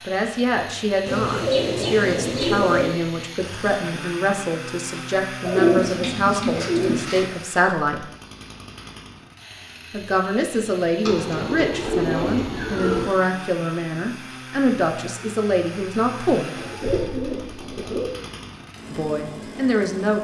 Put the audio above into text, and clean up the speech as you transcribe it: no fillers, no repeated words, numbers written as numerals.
But as yet she had not experienced the power in him which could threaten and wrestle to subject the members of his household to the state of satellite. A governess is a lady who is not rich, said Ellen, in an oracular manner, and a duchess is a lady who is not poor. Boy, and there is no